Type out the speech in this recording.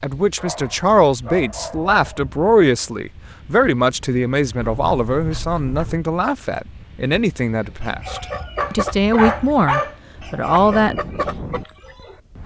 at which Mr. Charles Bates laughed uproariously, very much to the amazement of Oliver, who saw nothing to laugh at in anything that had passed. To stay a week more, but all that